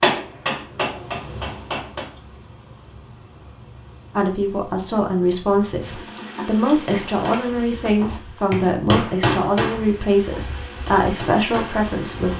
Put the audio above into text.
Other people are so unresponsive. The most extraordinary things from the most extraordinary places are a special preference with